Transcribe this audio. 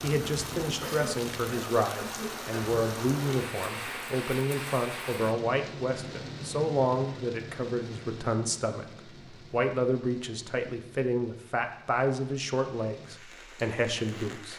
He had just finished dressing for his ride, and wore a blue uniform, opening in front over a white waistcoat so long that it covered his rotund stomach, white leather breeches tightly fitting the fat thighs of his short legs, and Hessian boots.